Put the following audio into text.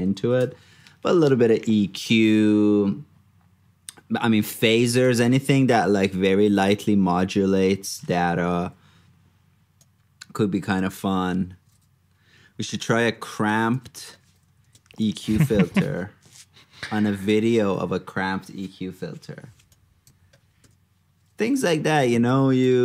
into it, but a little bit of EQ. I mean, phasers, anything that like very lightly modulates data could be kind of fun. We should try a cramped EQ filter on a video of a cramped EQ filter. Things like that, you know,